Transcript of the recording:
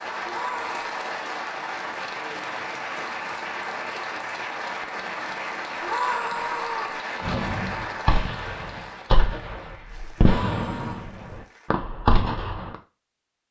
(no speech)